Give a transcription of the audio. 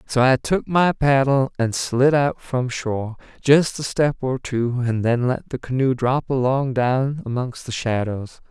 So I took my paddle and slid out from shore, just a step or two, and then let the canoe drop along down amongst the shadows.